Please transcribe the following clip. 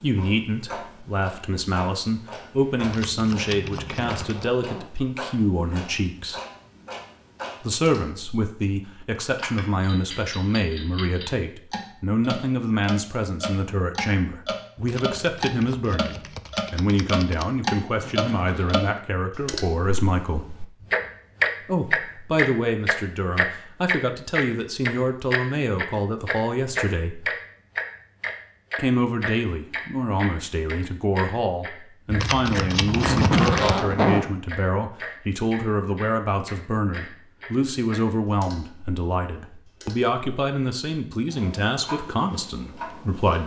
"You needn't," laughed Miss Malison, opening her sunshade, which cast a delicate pink hue on her cheeks. "The servants, with the exception of my own especial maid, Maria Tate, know nothing of the man's presence in the turret chamber. We have accepted him as Burney, and when you come down you can question him either in that character or as Michael." "Oh, by the way, Mr. Durham, I forgot to tell you that Signor Tolomeo called at the hall yesterday." "Came over daily, or almost daily, to Gore Hall, and finally, when Lucy broke off her engagement to Beryl, he told her of the whereabouts of Bernard. Lucy was overwhelmed and delighted." "Will be occupied in the same pleasing task with Coniston," replied